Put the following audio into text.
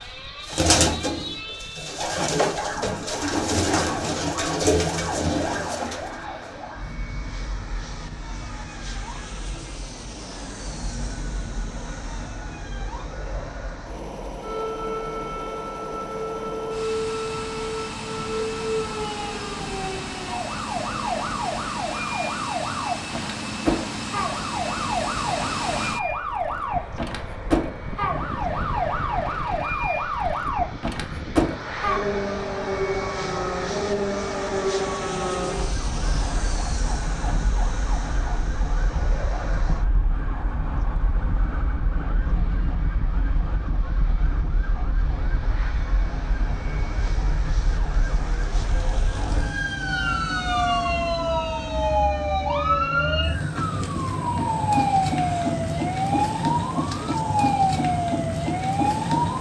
(no speech)